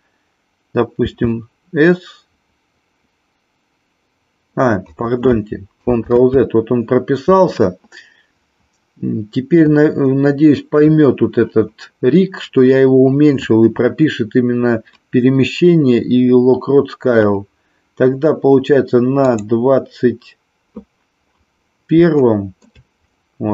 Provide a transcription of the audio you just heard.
допустим, S. Пардоньте, Ctrl-Z. Вот он прописался. Теперь, надеюсь, поймет вот этот Рик, что я его уменьшил и пропишет именно перемещение и Lockrod Scale. Тогда получается на 21.